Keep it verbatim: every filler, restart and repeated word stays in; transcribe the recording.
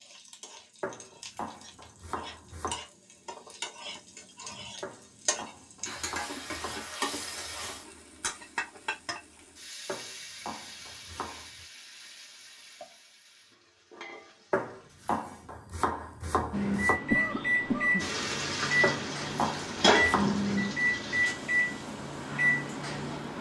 (no speech)